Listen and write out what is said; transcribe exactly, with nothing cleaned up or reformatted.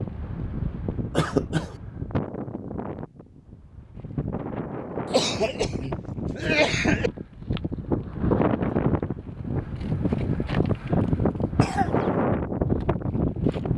(no speech)